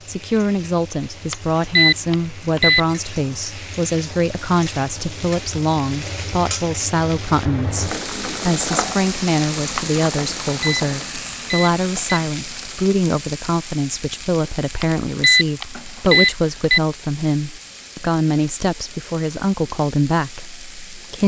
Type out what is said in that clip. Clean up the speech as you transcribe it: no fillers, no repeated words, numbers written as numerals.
Secure and exultant, his broad, handsome, weather-bronzed face was as great a contrast to Philip's long, thoughtful, sallow countenance as his frank manner was to the other's cold reserve. The latter was silent, brooding over the confidence which Philip had apparently received, but which was withheld from him. He had gone many steps before his uncle called him back.